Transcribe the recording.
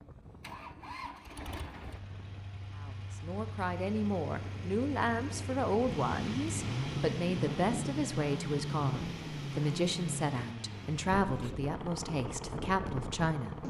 Nor cried any more, new lamps for old ones, but made the best of his way to his car. The magician set out and traveled with the utmost haste to the capital of China.